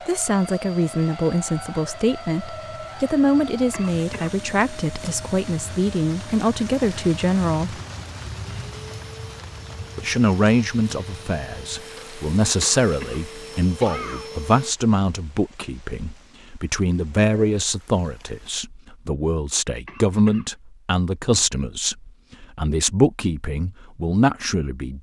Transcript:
This sounds like a reasonable and sensible statement, yet the moment it is made, I retract it as quite misleading and altogether too general. Such an arrangement of affairs will necessarily involve a vast amount of bookkeeping between the various authorities, the world state government and the customers, and this bookkeeping will naturally be